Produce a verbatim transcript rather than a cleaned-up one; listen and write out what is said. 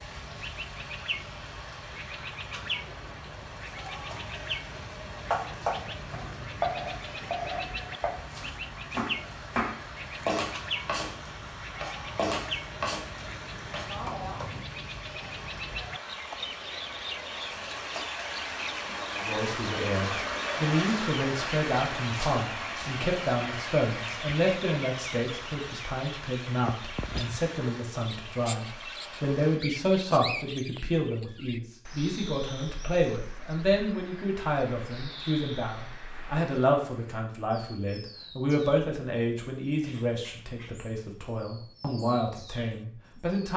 Rose through the air. The leaves were then spread out in the pond and kept down with stones, and left them in that state till it was time to take them out and set them in the sun to dry, when they would be so soft that we could peel them with ease. These he brought home to play with, and then, when he grew tired of them, threw them down. I had a love for the kind of life we led, and we were both at an age when ease and rest should take the place of toil. It took a long while to tame, but in time